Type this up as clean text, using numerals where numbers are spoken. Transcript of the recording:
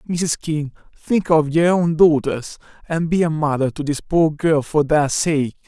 Mrs. King, think of your own daughters, and be a mother to this poor girl for their sake.